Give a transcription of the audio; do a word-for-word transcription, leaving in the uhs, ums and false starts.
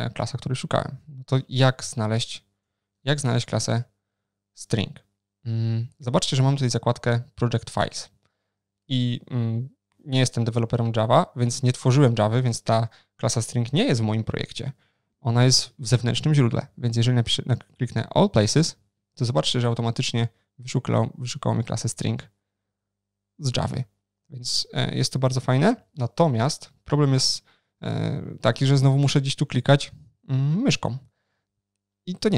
klasa, której szukałem. No to jak znaleźć, jak znaleźć klasę string? Zobaczcie, że mam tutaj zakładkę Project Files i nie jestem deweloperem Java, więc nie tworzyłem Java, więc ta klasa string nie jest w moim projekcie. Ona jest w zewnętrznym źródle, więc jeżeli napiszę, kliknę All Places, to zobaczcie, że automatycznie wyszukało, wyszukało mi klasę string z Java. Więc jest to bardzo fajne, natomiast problem jest taki, że znowu muszę gdzieś tu klikać myszką. I to nie